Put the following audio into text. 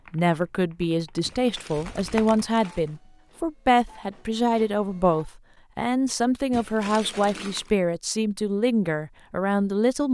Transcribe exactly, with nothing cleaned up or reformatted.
never could be as distasteful as they once had been, for Beth had presided over both, and something of her housewifely spirit seemed to linger around the little